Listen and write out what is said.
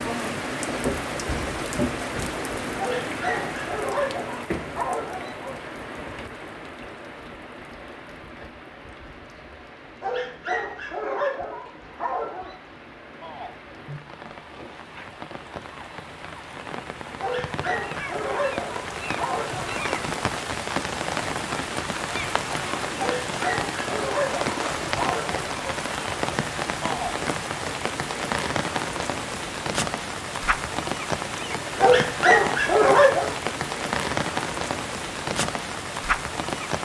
(no speech)